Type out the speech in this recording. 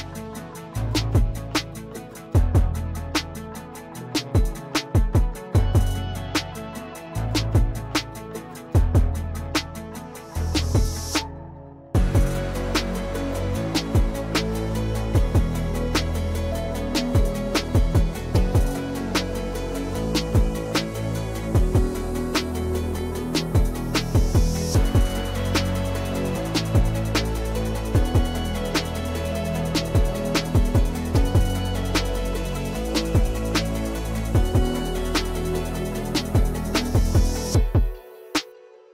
(no speech)